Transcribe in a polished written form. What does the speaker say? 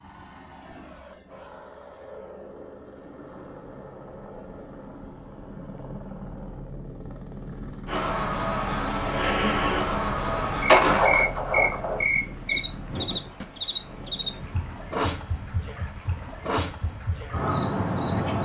(no speech)